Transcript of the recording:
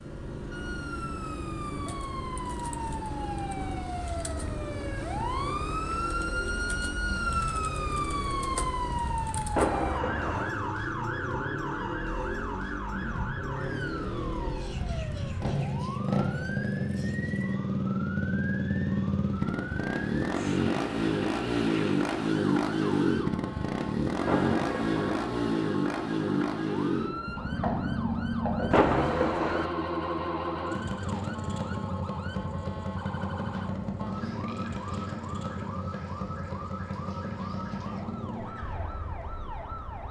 (no speech)